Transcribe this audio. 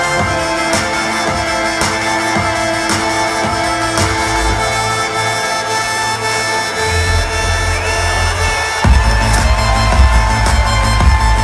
(no speech)